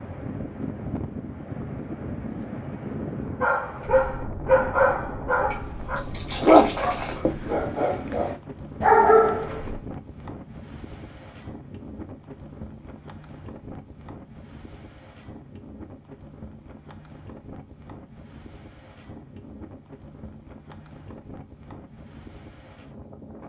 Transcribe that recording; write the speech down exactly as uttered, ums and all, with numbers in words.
(no speech)